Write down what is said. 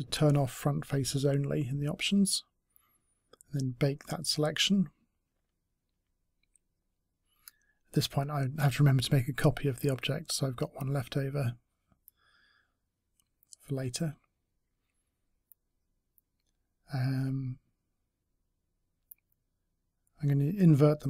to turn off front faces only in the options, and then bake that selection. At this point I have to remember to make a copy of the object, so I've got one left over for later. I'm going to invert the